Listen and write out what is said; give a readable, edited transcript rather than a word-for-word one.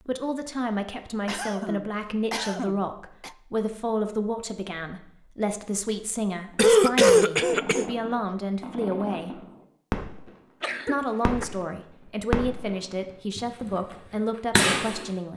But all the time I kept myself in a black niche of the rock, where the fall of the water began, lest the sweet singer, spying me, should be alarmed and flee away. Not a long story, and when he had finished it, he shut the book and looked up at me questioningly.